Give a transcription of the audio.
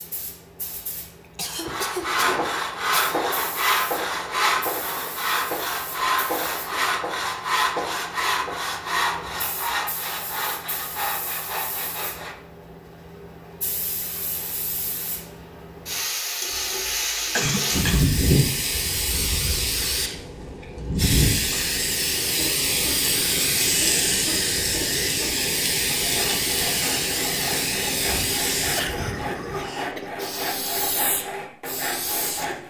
(no speech)